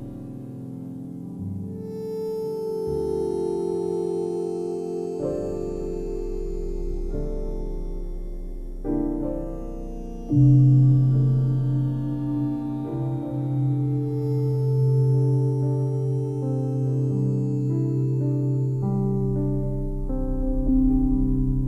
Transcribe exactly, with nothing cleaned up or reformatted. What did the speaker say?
(no speech)